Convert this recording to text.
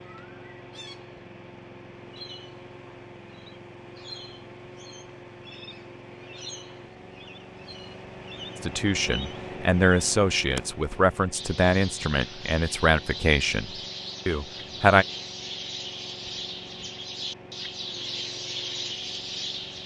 Institution and their associates with reference to that instrument and its ratification. 2. Had I